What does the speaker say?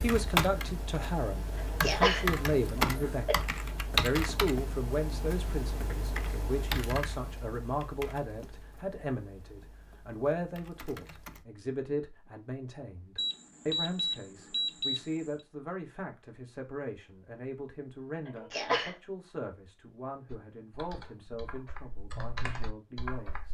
He was conducted to Haran, the country of Laban and Rebekah, a very school from whence those principles, of which he was such a remarkable adept, had emanated, and where they were taught, exhibited, and maintained. In Abraham's case, we see that the very fact of his separation enabled him to render effectual service to one who had involved himself in trouble by his worldly ways.